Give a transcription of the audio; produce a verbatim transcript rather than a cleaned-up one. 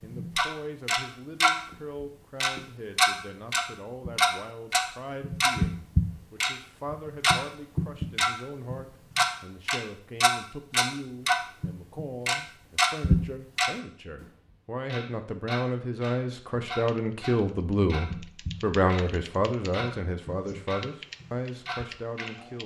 In the poise of his little curl-crowned head did there not sit all that wild pride of being, which his father had hardly crushed in his own heart, when the sheriff came and took my mule, and the corn, the furniture, furniture. Why had not the brown of his eyes crushed out and killed the blue? For brown were his father's eyes, and his father's father's eyes crushed out and killed.